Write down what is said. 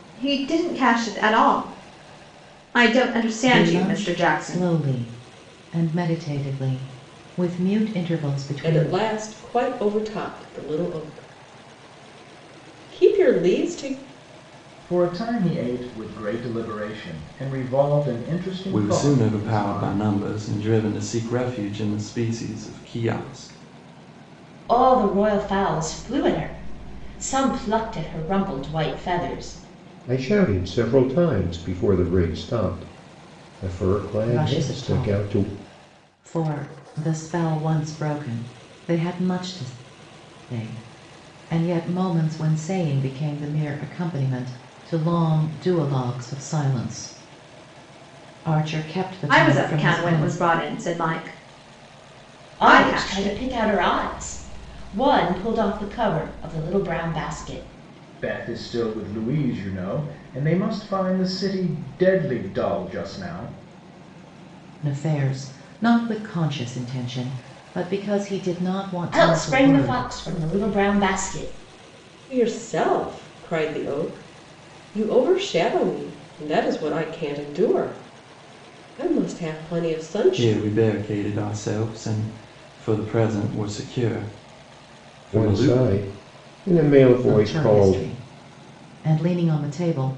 He didn't cash it at all. I don't understand you, Mr. Jackson. Slowly and meditatively, with mute intervals between. And at last, quite overtopped the little oak. Keep your leaves to... For a time he ate with great deliberation, and revolved an interesting thought. We were soon overpowered by numbers and driven to seek refuge in the species of kiosk. All the royal fowls flew at her. Some plucked at her rumpled white feathers. I shouted several times before the rig stopped. A fur-clad head stuck out to... For, the spell once broken, they had much to say, and yet moments when saying became the mere accompaniment to long duologues of silence. Archer kept the... I was at the counter when it was brought in, said Mike. I was trying to pick out her eyes. One pulled off the cover of the little brown basket. Beth is still with Louise, you know, and they must find the city deadly dull just now. Affairs, not with conscious intention, but because he did not want to... Out sprang the fox from the little brown basket. Yourself, cried the oak. You overshadow me, and that is what I can't endure. I must have plenty of sunshine. Here we barricaded ourselves, and for the present were secure. One side, and a male voice called. And leaning on the table,